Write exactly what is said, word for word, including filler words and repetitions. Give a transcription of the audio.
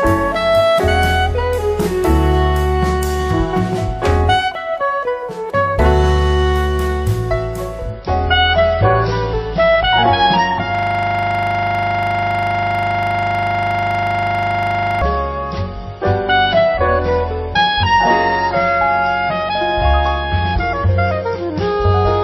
(no speech)